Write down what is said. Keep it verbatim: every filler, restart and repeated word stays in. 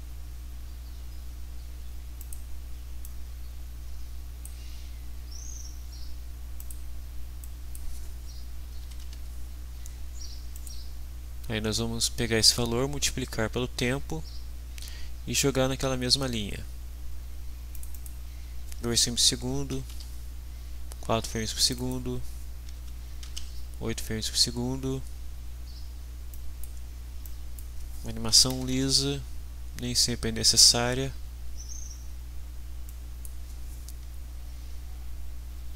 Aí nós vamos pegar esse valor, multiplicar pelo tempo e jogar naquela mesma linha. dois frames por segundo, quatro frames por segundo, oito frames por segundo. Uma animação lisa, nem sempre é necessária.